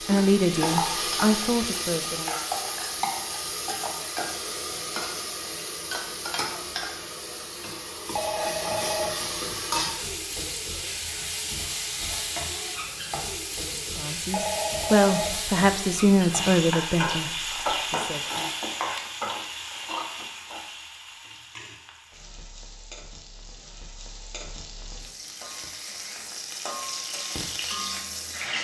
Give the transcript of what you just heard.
Alida dear, I thought at first that well, perhaps the sooner it's over, the better, he said.